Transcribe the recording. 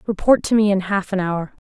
Report to me in half an hour.